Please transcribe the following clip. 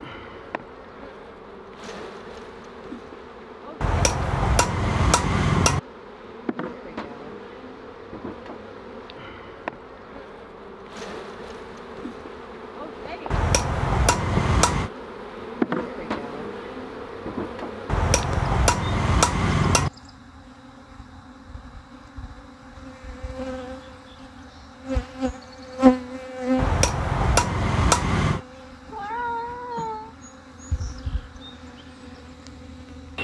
(no speech)